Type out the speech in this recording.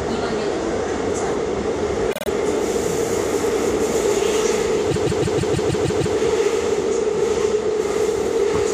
(no speech)